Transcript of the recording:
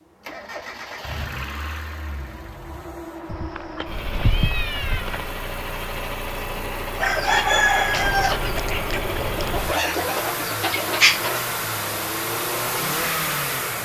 (no speech)